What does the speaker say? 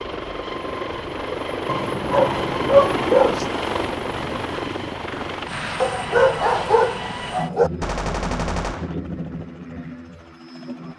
(no speech)